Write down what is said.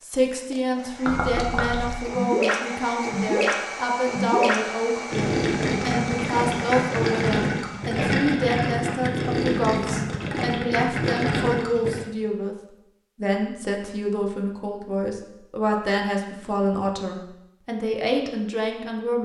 60 and 3 dead men of the Romans we counted there, up and down the oak, and we cast lots over them, and 3 dead bastards of the Goths, and we left them for the wolves to deal with. Then said Theodulf in a cold voice, "What then has befallen Ottar?" And they ate and drank and were